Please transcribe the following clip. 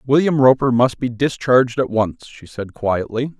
"William Roper must be discharged at once," she said quietly.